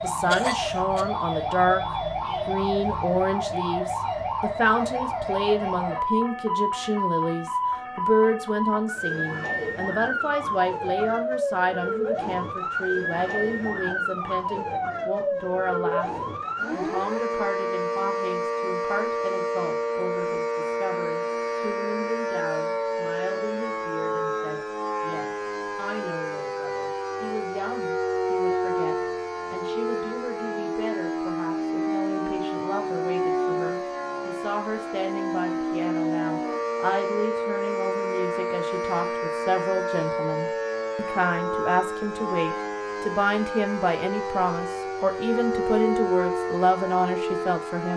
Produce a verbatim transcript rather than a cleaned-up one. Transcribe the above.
The sun shone on the dark, green, orange leaves. The fountains played among the pink Egyptian lilies. The birds went on singing, and the butterfly's wife lay on her side under the camphor tree, waggling her wings and panting, "Won't Dora laugh?" And Tom departed in hot haste to impart and exult over his discovery. Suleiman bin Daoud smiled in his beard and said, "Yes, I know your brother. He was young, he would forget, and she would do her duty better, perhaps, if no impatient lover waited for her." He saw her standing by the piano now, idly turning over music as she talked with several gentlemen, kind to ask him to wait, to bind him by any promise, or even to put into words the love and honor she felt for him.